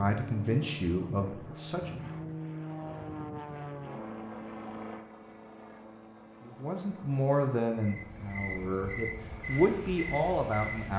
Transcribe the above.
try to convince you of such. It wasn't more than an hour. It would be all about an hour.